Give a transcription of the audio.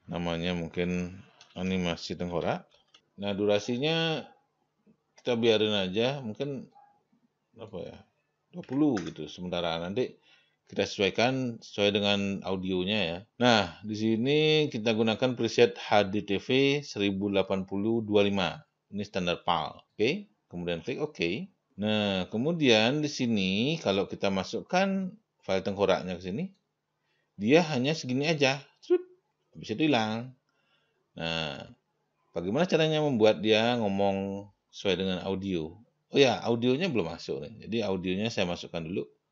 namanya mungkin animasi tengkorak. Nah, durasinya kita biarin aja mungkin 20 gitu sementara, nanti kita sesuaikan sesuai dengan audionya ya. Nah, di sini kita gunakan preset HDTV 1080-25. Ini standar PAL. Oke, kemudian klik OK. Nah, kemudian di sini kalau kita masukkan file tengkoraknya ke sini, dia hanya segini aja. Habis itu hilang. Nah, bagaimana caranya membuat dia ngomong sesuai dengan audio? Oh ya, audionya belum masuk nih. Jadi audionya saya masukkan dulu.